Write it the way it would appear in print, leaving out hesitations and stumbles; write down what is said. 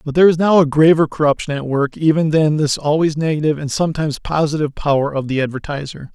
But there is now a graver corruption at work even than this always negative and sometimes positive power of the advertiser.